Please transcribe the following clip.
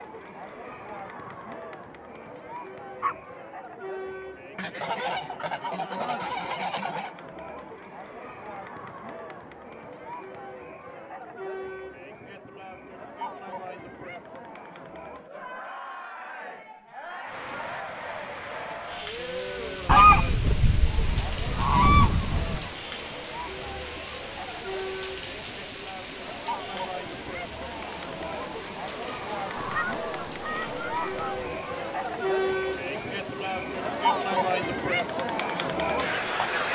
Get loud, get louder in the press.